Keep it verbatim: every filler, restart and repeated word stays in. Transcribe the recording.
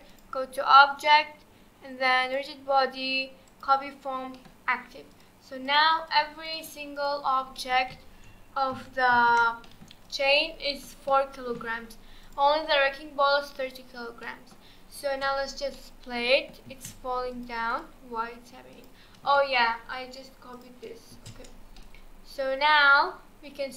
go to object, and then rigid body, copy from active. So now every single object of the chain is four kilograms. Only the wrecking ball is thirty kilograms. So now let's just play it. It's falling down. Why it's happening? Oh yeah, I just copied this. Okay. So now we can